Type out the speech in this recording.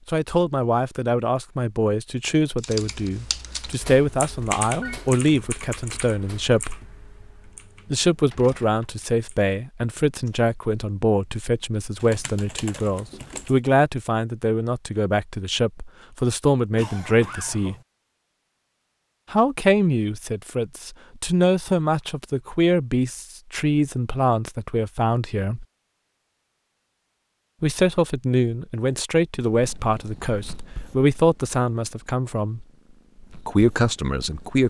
So I told my wife that I would ask my boys to choose what they would do, to stay with us on the Isle or leave with Captain Stone in the ship. The ship was brought round to Safe Bay, and Fritz and Jack went on board to fetch Mrs. West and her 2 girls, who were glad to find that they were not to go back to the ship, for the storm had made them dread the sea. "How came you," said Fritz, "to know so much of the queer beasts, trees and plants that we have found here?" We set off at noon and went straight to the west part of the coast, where we thought the sound must have come from. "Queer customers and queer